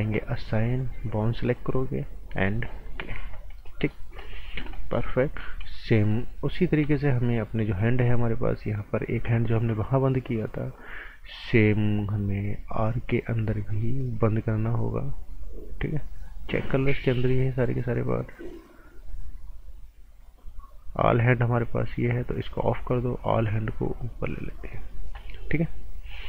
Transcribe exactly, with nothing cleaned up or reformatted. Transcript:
Assign bond select करोगे and ठीक perfect. Same उसी तरीके से हमें अपने जो हैंड है हमारे पास यहाँ पर एक हैंड जो हमने वहाँ बंद किया था, सेम हमें आर के अंदर भी बंद करना होगा। ठीक है, चेक कर लो, इसके अंदर ही है सारे के सारे बार। ऑल हैंड हमारे पास ये है तो इसको ऑफ कर दो, ऑल हैंड को ऊपर ले लेते हैं। ठीक है,